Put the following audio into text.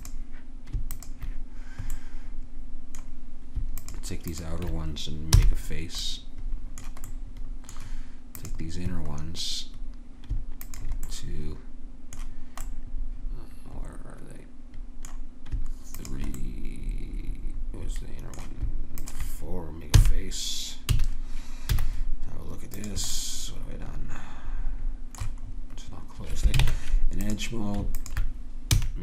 Take these outer ones and make a face. Take these inner ones to, where are they? 3, what's the inner one? 4, make a face. Have a look at this. What have I done? It's not closed. An edge mode.